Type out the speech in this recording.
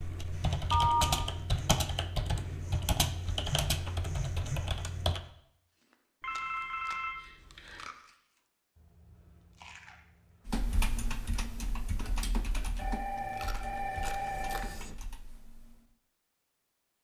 (no speech)